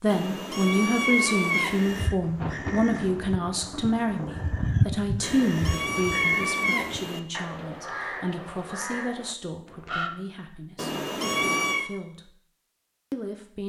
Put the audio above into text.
Then, when you have resumed human form, one of you can ask to marry me, that I too may be free from this perpetual enchantment, and the prophecy that a stork would bring me happiness fulfilled. We live being